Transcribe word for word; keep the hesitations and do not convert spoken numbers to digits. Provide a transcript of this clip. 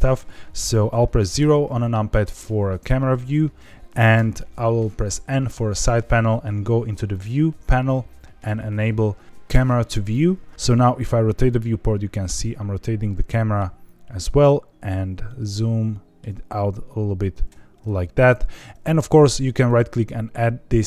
stuff. So I'll press zero on a numpad for a camera view, and I will press N for a side panel and go into the view panel and enable camera to view. So now if I rotate the viewport, you can see I'm rotating the camera as well and zoom it out a little bit like that. And of course you can right click and add this